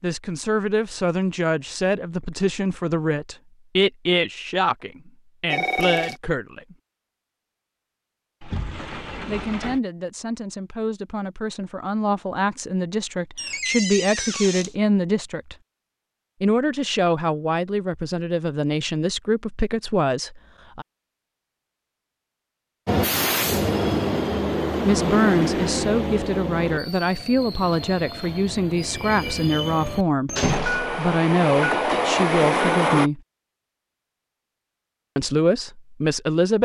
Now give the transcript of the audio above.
This conservative Southern judge said of the petition for the writ, "It is shocking and blood-curdling." They contended that sentence imposed upon a person for unlawful acts in the district should be executed in the district. In order to show how widely representative of the nation this group of pickets was, Miss Burns is so gifted a writer that I feel apologetic for using these scraps in their raw form, but I know she will forgive me. Lewis, Miss Elizabeth